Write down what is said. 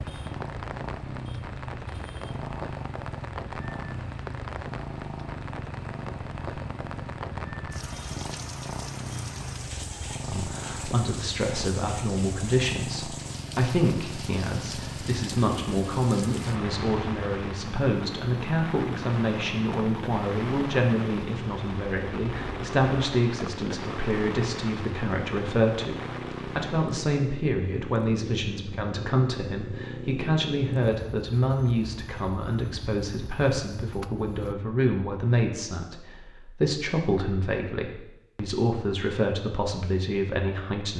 Under the stress of abnormal conditions. I think, he adds, this is much more common than is ordinarily supposed, and a careful examination or inquiry will generally, if not invariably, establish the existence of a periodicity of the character referred to. At about the same period, when these visions began to come to him, he casually heard that a man used to come and expose his person before the window of a room where the maids sat. This troubled him vaguely. These authors refer to the possibility of any heightened